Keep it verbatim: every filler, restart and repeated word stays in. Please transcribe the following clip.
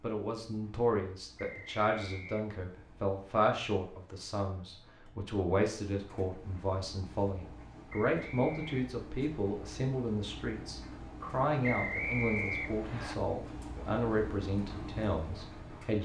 but it was notorious that the charges of Dunkirk fell far short of the sums which were wasted at court in vice and folly. Great multitudes of people assembled in the streets, crying out that England was bought and sold, unrepresented towns had